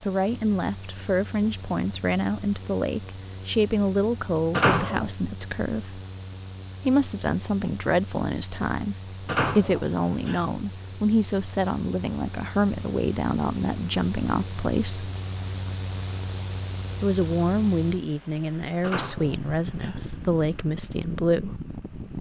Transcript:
The right and left fir-fringed points ran out into the lake, shaping a little cove with the house in its curve. He must have done something dreadful in his time, if it was only known, when he's so set on living like a hermit away down on that jumping-off place. It was a warm, windy evening, and the air was sweet and resinous, the lake misty and blue.